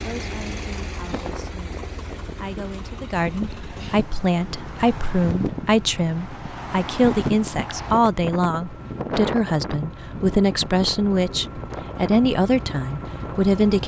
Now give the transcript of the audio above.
First, I am saying apologies to me. I go into the garden, I plant, I prune, I trim, I kill the insects all day long," said her husband, with an expression which, at any other time, would have indicated